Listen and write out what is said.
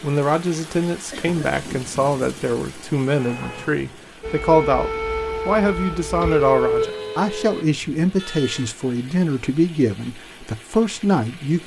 When the Raja's attendants came back and saw that there were 2 men in the tree, they called out, "Why have you dishonored our Raja?" "I shall issue invitations for a dinner to be given the first night you